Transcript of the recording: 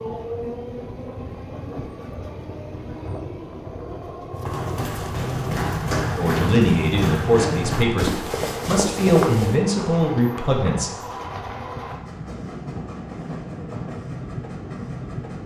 Or delineated in the course of these papers, must feel invincible repugnance